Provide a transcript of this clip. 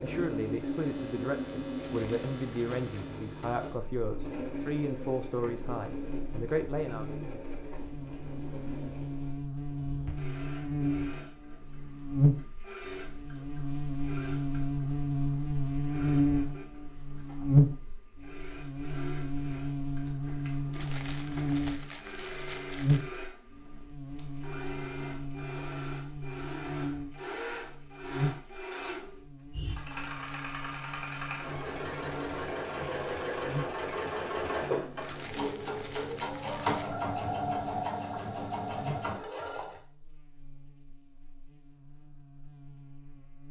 Assuredly, the exquisite of the direction would have envied the arrangement of these Hayat coiffures, 3 and 4 stories high, and the great Leonard.